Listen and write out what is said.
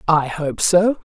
I hope so.